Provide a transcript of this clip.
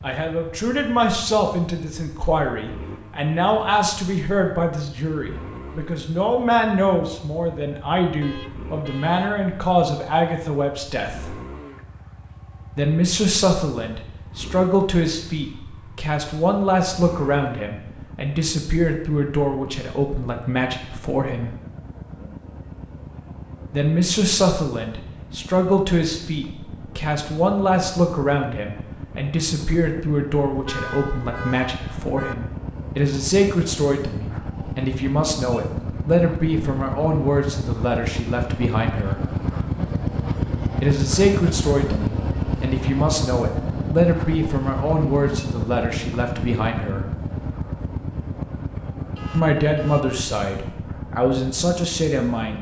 I have obtruded myself into this inquiry, and now ask to be heard by this jury, because no man knows more than I do of the manner and cause of Agatha Webb's death." Then Mr. Sutherland struggled to his feet, cast one last look around him, and disappeared through a door which had opened like magic before him. Then Mr. Sutherland struggled to his feet, cast one last look around him, and disappeared through a door which had opened like magic before him. It is a sacred story to me, and if you must know it, let it be from her own words in the letter she left behind her. It is a sacred story to me, and if you must know it, let it be from her own words in the letter she left behind her. From my dead mother's side, I was in such a state of mind